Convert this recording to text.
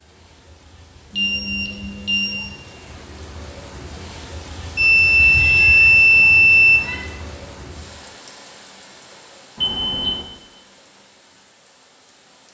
(no speech)